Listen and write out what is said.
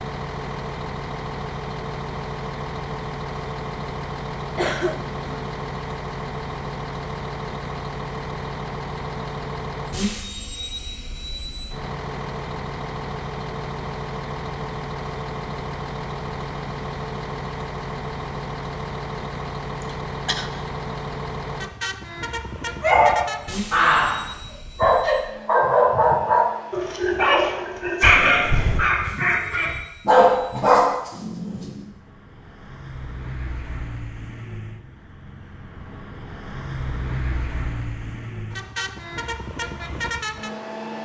(no speech)